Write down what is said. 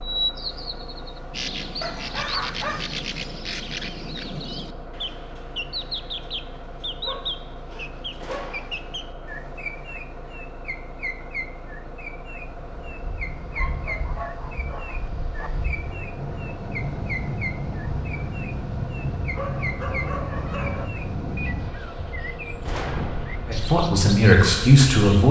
I thought was a mere excuse to avoid